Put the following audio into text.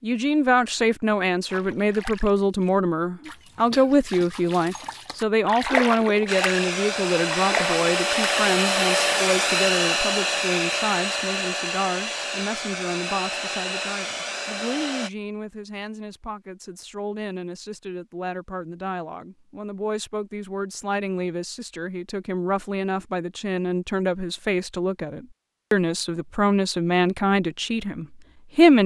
Eugene vouchsafed no answer, but made the proposal to Mortimer. "I'll go with you if you like." So they all three went away together in the vehicle that had brought the boy, the two friends, once boys together at a public school inside, smoking cigars, the messenger on the box beside the driver. The gloomy Eugene, with his hands in his pockets, had strolled in and assisted at the latter part in the dialogue. When the boy spoke these words slightingly of his sister, he took him roughly enough by the chin and turned up his face to look at it. The bitterness of the proneness of mankind to cheat him. Him